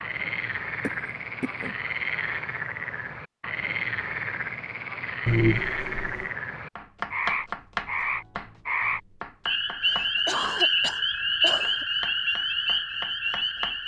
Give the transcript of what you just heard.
(no speech)